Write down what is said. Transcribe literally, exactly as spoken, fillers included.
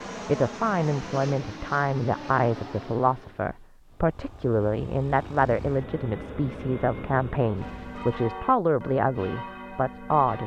is a fine employment of time in the eyes of the philosopher, particularly in that rather illegitimate species of campaign, which is tolerably ugly, but odd